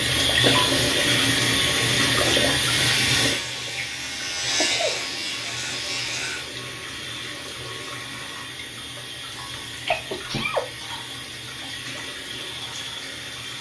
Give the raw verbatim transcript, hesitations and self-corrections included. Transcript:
(no speech)